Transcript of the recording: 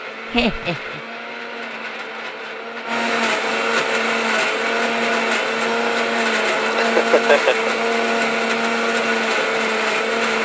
(no speech)